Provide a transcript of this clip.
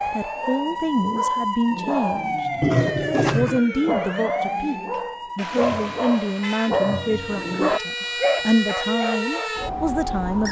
that all things had been changed. It was indeed the Vulture Peak, the holy Indian mountain of Virudhunath, and the time was the time of